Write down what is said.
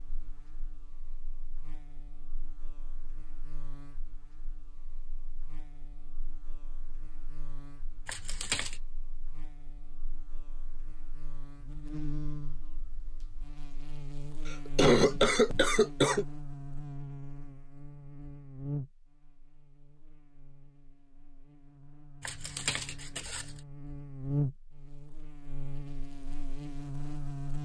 (no speech)